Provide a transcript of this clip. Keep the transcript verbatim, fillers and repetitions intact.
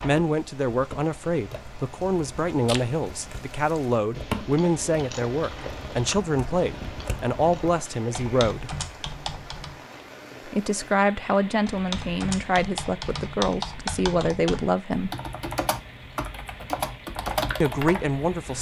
Men went to their work unafraid. The corn was brightening on the hills, the cattle lowed, women sang at their work, and children played, and all blessed him as he rode. It described how a gentleman came and tried his luck with the girls to see whether they would love him. A great and wonderful